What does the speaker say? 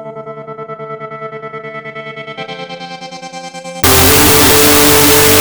(no speech)